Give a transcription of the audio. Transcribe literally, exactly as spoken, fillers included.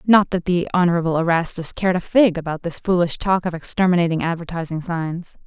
Not that the Honorable Erastus cared a fig about this foolish talk of exterminating advertising signs.